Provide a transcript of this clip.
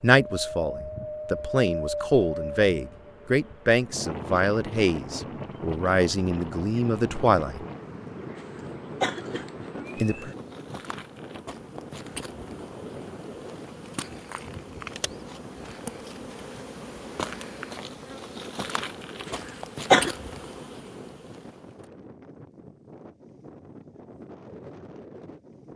Night was falling. The plain was cold and vague. Great banks of violet haze were rising in the gleam of the twilight.